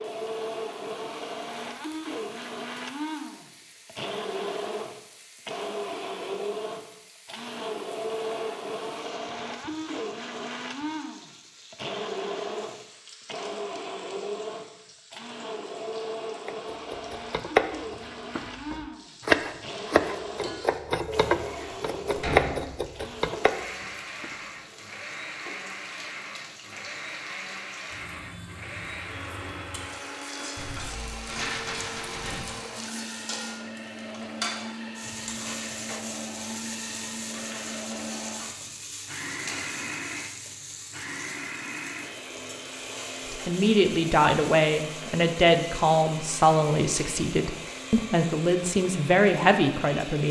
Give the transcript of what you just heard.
Immediately died away, and a dead calm sullenly succeeded. "As the lid seems very heavy," cried Epimetheus.